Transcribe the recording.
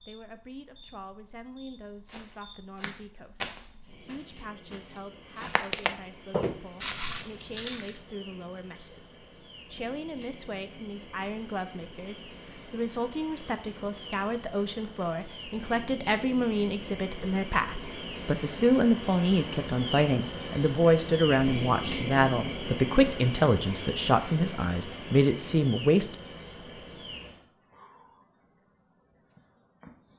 They were a breed of trawl resembling those used off the Normandy coast. Huge pouches held half open by a floating pole and a chain laced through the lower meshes. Trailing in this way from these iron glove makers, the resulting receptacles scoured the ocean floor and collected every marine exhibit in their path. But the Sioux and the Pawnees kept on fighting, and the boy stood around and watched the battle. But the quick intelligence that shot from his eyes made it seem a waste